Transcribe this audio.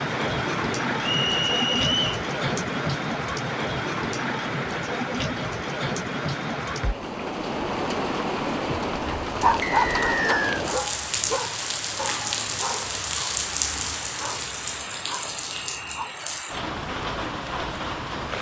(no speech)